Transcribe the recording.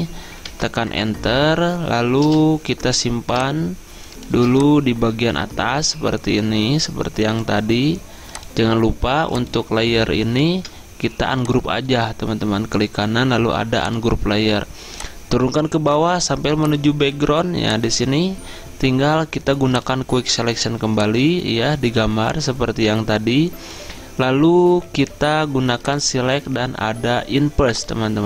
tekan enter, lalu kita simpan dulu di bagian atas seperti ini, seperti yang tadi. Jangan lupa untuk layer ini kita ungroup aja teman-teman, klik kanan lalu ada ungroup layer, turunkan ke bawah sampai menuju background ya. Di sini tinggal kita gunakan quick selection kembali ya di gambar seperti yang tadi, lalu kita gunakan select dan ada inverse teman-teman.